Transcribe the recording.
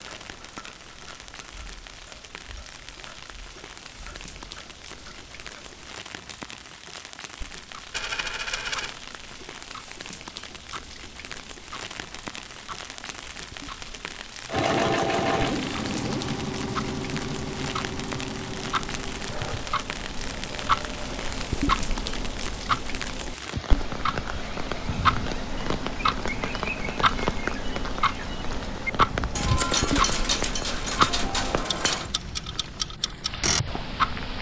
(no speech)